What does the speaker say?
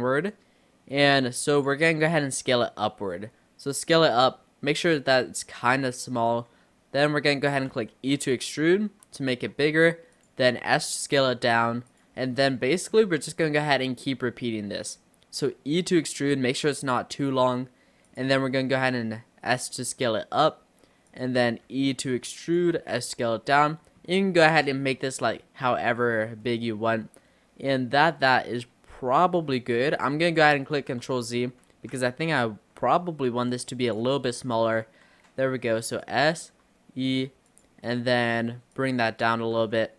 downward. And so we're going to go ahead and scale it upward. So scale it up, make sure that it's kind of small. Then we're going to go ahead and click E to extrude to make it bigger. Then S to scale it down. And then basically we're just going to go ahead and keep repeating this. So E to extrude, make sure it's not too long. And then we're going to go ahead and S to scale it up. And then E to extrude, S to scale it down. You can go ahead and make this like however big you want. And that is probably good. I'm going to go ahead and click Control Z because I think I probably want this to be a little bit smaller. There we go. So S, E, and then bring that down a little bit.